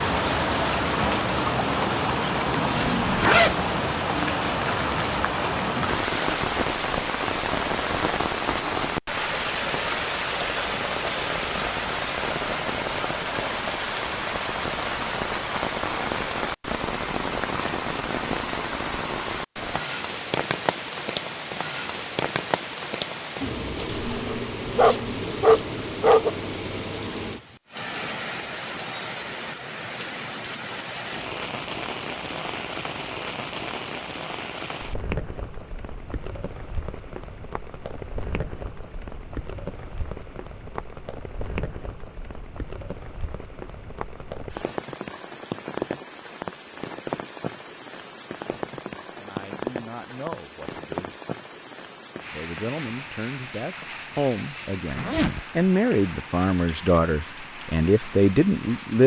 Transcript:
Know what to do. So the gentleman turned back home again and married the farmer's daughter. And if they didn't live